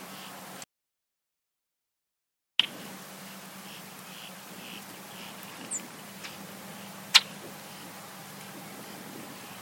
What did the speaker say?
(no speech)